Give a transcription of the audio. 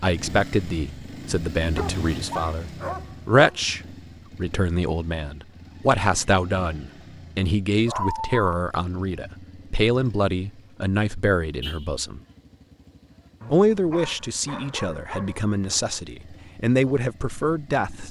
I expected thee, said the bandit to Rita's father. Wretch, returned the old man, what hast thou done? And he gazed with terror on Rita, pale and bloody, a knife buried in her bosom. Only their wish to see each other had become a necessity, and they would have preferred death